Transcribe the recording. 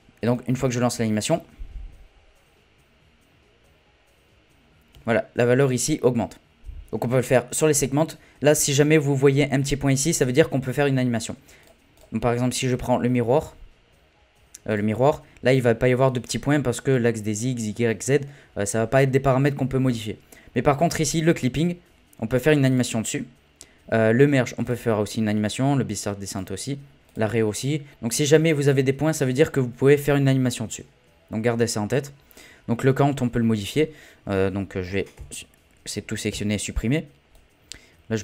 Et donc une fois que je lance l'animation, voilà, la valeur ici augmente. Donc on peut le faire sur les segments. Là, si jamais vous voyez un petit point ici, ça veut dire qu'on peut faire une animation. Donc par exemple, si je prends le miroir, là il ne va pas y avoir de petits points parce que l'axe des X, Y, Z, ça va pas être des paramètres qu'on peut modifier. Mais par contre ici, le clipping, on peut faire une animation dessus. Le merge, on peut faire aussi une animation. Le Beastart Descent aussi. L'arrêt aussi. Donc si jamais vous avez des points, ça veut dire que vous pouvez faire une animation dessus. Donc gardez ça en tête. Donc le count, on peut le modifier. Donc je vais tout sélectionner et supprimer.